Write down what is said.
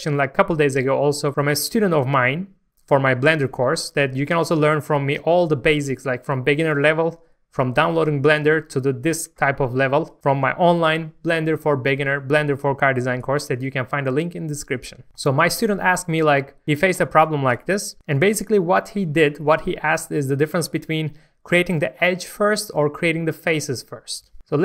like a couple days ago also from a student of mine for my Blender course, that you can also learn from me all the basics, like from beginner level, from downloading Blender to this type of level, from my online Blender for beginner, Blender for car design course that you can find a link in the description. So my student asked me, like, he faced a problem like this, and basically what he asked is the difference between creating the edge first or creating the faces first.